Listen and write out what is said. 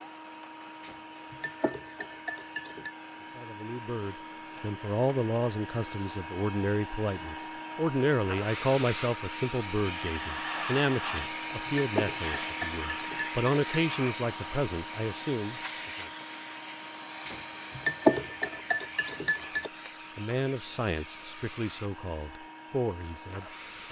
The sight of a new bird, and for all the laws and customs of ordinary politeness. Ordinarily, I call myself a simple bird gazer, an amateur, a field naturalist, if you will. But on occasions like the present, I assume, a man of science, strictly so called. "For," he said,